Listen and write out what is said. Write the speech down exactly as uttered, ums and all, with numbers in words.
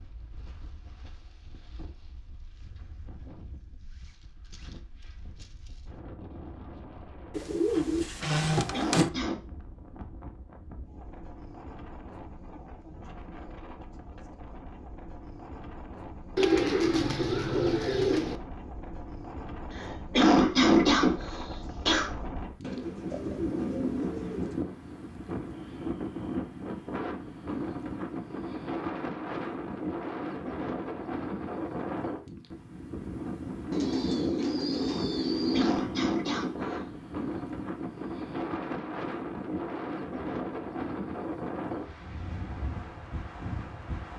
(no speech)